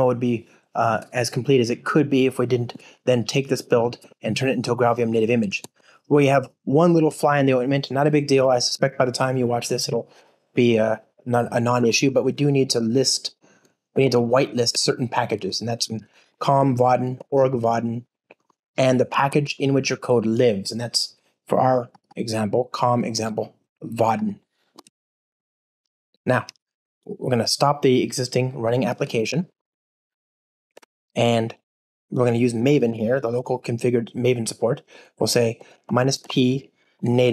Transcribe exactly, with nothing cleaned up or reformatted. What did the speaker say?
would be uh, as complete as it could be if we didn't then take this build and turn it into a GraalVM native image. We have one little fly in the ointment, not a big deal. I suspect by the time you watch this, it'll be uh, not a non-issue, but we do need to list, we need to whitelist certain packages, and that's in com Vaadin, org Vaadin, and the package in which your code lives, and that's, for our example, com example Vaadin. Now, we're going to stop the existing running application, and we're going to use Maven here, the local configured Maven support. We'll say minus p native